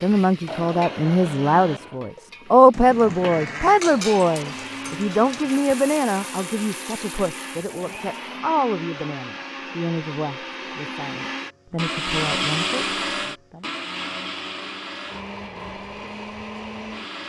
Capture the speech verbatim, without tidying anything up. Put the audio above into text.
Then the monkey called out in his loudest voice, "Oh, peddler boy, peddler boy! If you don't give me a banana, I'll give you such a push that it will upset all of your bananas." The owner of left was silent. Then he could pull out one foot,